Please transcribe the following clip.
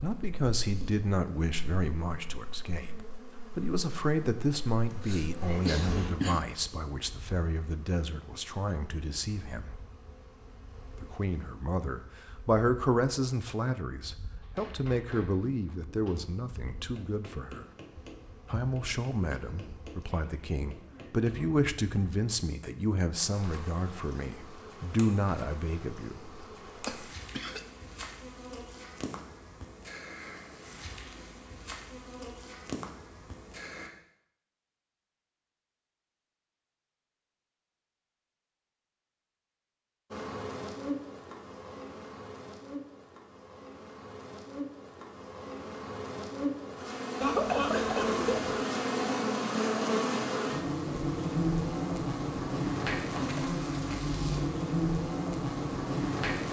not because he did not wish very much to escape, but he was afraid that this might be only another device by which the Fairy of the Desert was trying to deceive him. The Queen, her mother, by her caresses and flatteries, helped to make her believe that there was nothing too good for her. "I will show, madam," replied the King, "but if you wish to convince me that you have some regard for me, do not, I beg of you."